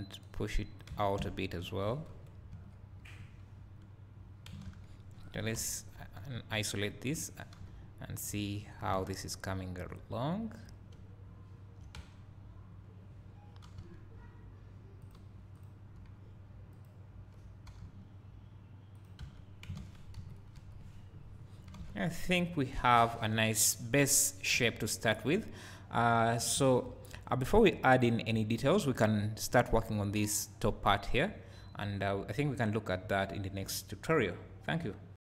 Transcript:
push it out a bit as well. Now let's isolate this and see how this is coming along. I think we have a nice base shape to start with. So before we add in any details, we can start working on this top part here, and I think we can look at that in the next tutorial. Thank you.